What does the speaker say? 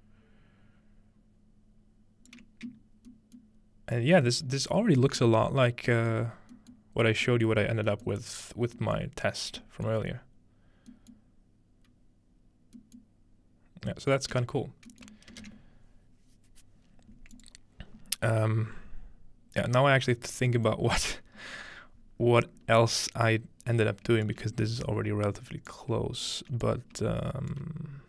And yeah, this already looks a lot like what I showed you, what I ended up with my test from earlier. Yeah, so that's kind of cool. Yeah, now I actually have to think about what else I ended up doing, because this is already relatively close. But